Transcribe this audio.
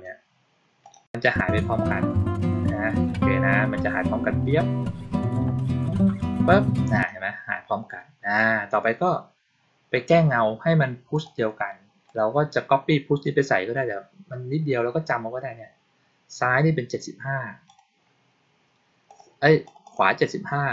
เนี่ยมันจะหายไปพร้อมกันนะโอเคนะมันจะหายพร้อมกันเปียบปุ๊บเห็นไหมหายพร้อมกันต่อไปก็ไปแก้เงาให้มันพุชเดียวกันเราก็จะ copy push ที่ไปใส่ก็ได้แต่มันนิดเดียวเราก็จำเอาก็ได้เนี่ยซ้ายนี่เป็น75ขวา75